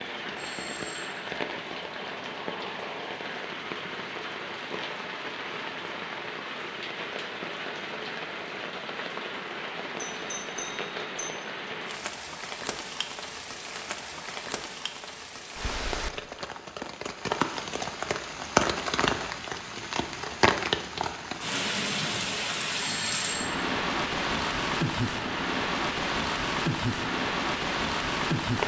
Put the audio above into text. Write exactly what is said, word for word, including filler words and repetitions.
(no speech)